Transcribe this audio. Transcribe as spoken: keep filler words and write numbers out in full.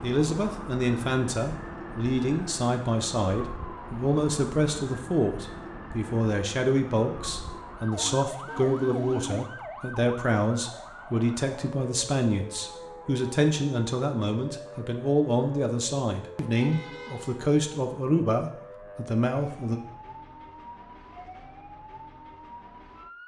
The Elizabeth and the Infanta, leading side by side, were almost abreast of the fort before their shadowy bulks and the soft gurgle of water at their prows were detected by the Spaniards, whose attention until that moment had been all on the other side. Evening off the coast of Aruba, at the mouth of the